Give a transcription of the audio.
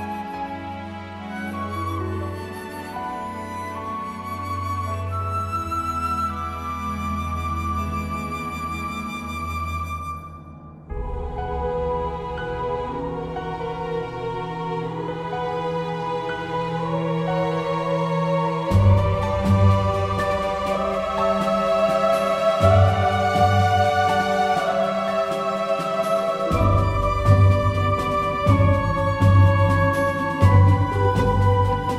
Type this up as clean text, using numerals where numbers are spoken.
(no speech)